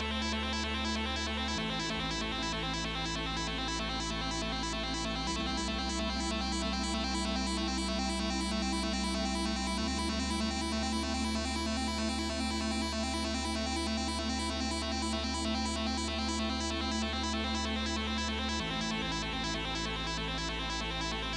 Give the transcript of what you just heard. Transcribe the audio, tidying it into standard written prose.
(no speech)